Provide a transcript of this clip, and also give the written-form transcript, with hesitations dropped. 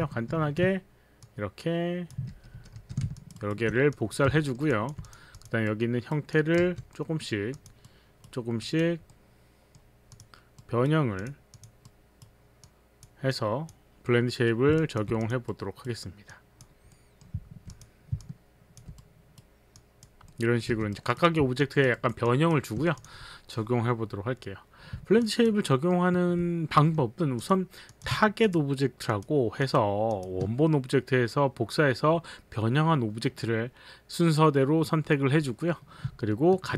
간단하게 이렇게 여러 개를 복사를 해주고요. 그 다음에 여기 있는 형태를 조금씩 변형을 해서 블렌드 쉐입을 적용을 해 보도록 하겠습니다. 이런 식으로 이제 각각의 오브젝트에 약간 변형을 주고요. 적용해 보도록 할게요. 블렌드 쉐입을 적용하는 방법은 우선 타겟 오브젝트라고 해서 원본 오브젝트에서 복사해서 변형한 오브젝트를 순서대로 선택을 해주고요. 그리고